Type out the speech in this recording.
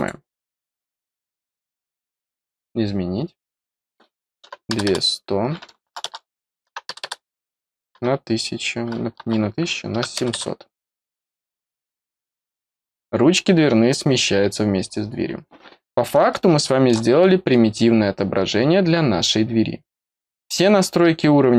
Изменить 200 на 1000, не на 1000, на 700. Ручки дверные смещаются вместе с дверью. По факту мы с вами сделали примитивное отображение для нашей двери. Все настройки уровня